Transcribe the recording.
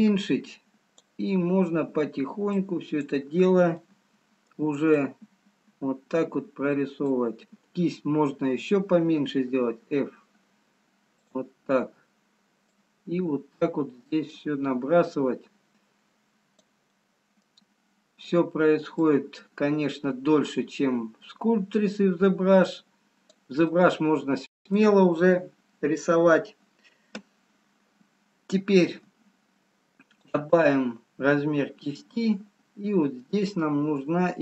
уменьшить. И можно потихоньку все это дело уже вот так вот прорисовывать. Кисть можно еще поменьше сделать. F. Вот так. И вот так вот здесь все набрасывать. Все происходит, конечно, дольше, чем в Sculptris и в ZBrush. В ZBrush можно смело уже рисовать. Теперь добавим размер кисти. И вот здесь нам нужна